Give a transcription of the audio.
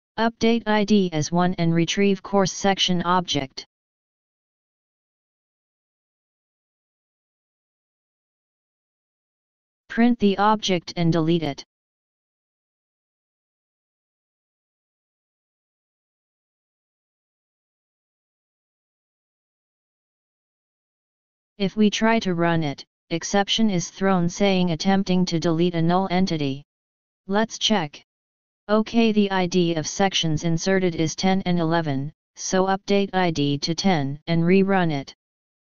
Update ID as 1 and retrieve course section object. Print the object and delete it. If we try to run it, exception is thrown saying attempting to delete a null entity. Let's check. OK, the ID of sections inserted is 10 and 11, so update ID to 10 and rerun it.